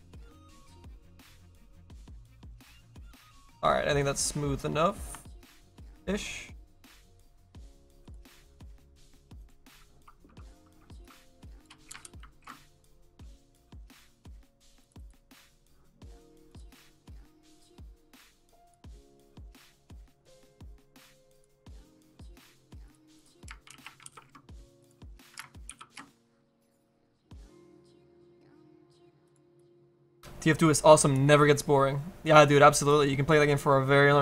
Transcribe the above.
Alright, I think that's smooth enough-ish. TF2 is awesome, never gets boring. Yeah, dude, absolutely. You can play that game for a very long